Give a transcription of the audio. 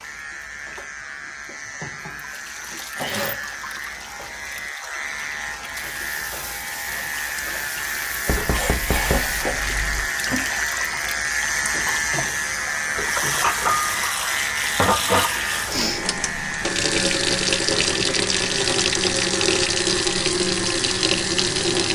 (no speech)